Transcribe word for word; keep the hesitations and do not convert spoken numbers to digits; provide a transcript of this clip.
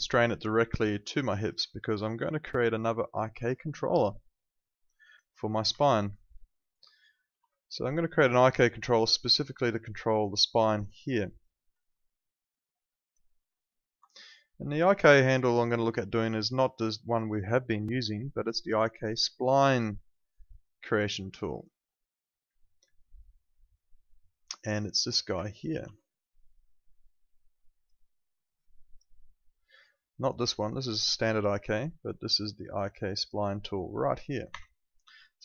strain it directly to my hips because I'm going to create another I K controller for my spine. So I'm going to create an I K controller specifically to control the spine here. And the I K handle I'm going to look at doing is not the one we have been using, but it's the I K spline creation tool. And it's this guy here. Not this one, this is standard I K, but this is the I K spline tool right here.